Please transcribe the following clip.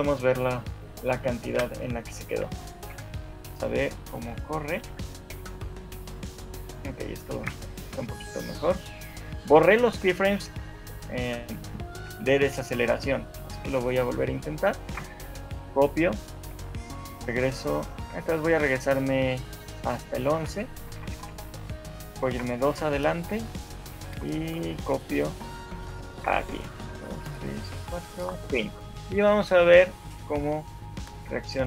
podemos ver la cantidad en la que se quedó. A ver cómo corre. Ok, esto está un poquito mejor. Borré los keyframes de desaceleración, así que lo voy a volver a intentar. Copio, regreso. Entonces voy a regresarme hasta el 11. Voy a irme 2 adelante y copio aquí. 2, 3, 4, 5. Y vamos a ver cómo reacciona.